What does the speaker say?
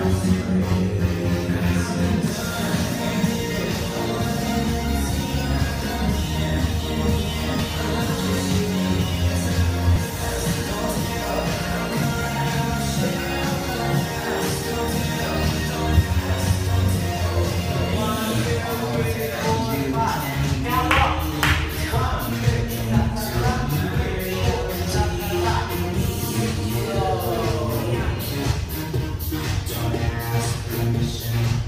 (no speech)